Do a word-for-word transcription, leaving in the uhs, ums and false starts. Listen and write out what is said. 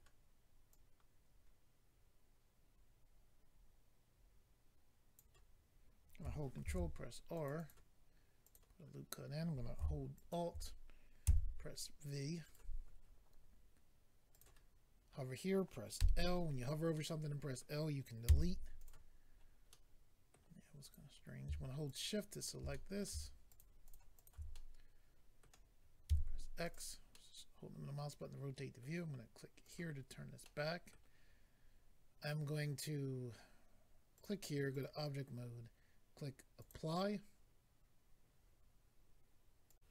I'm gonna hold Control, press R, put a loop cut in. I'm gonna hold Alt, press V. Hover here, press L. When you hover over something and press L, you can delete. Yeah, it was kind of strange. I'm gonna hold Shift to select this. Press X. Just holding the mouse button to rotate the view. I'm gonna click here to turn this back. I'm going to click here, go to Object Mode. Click Apply.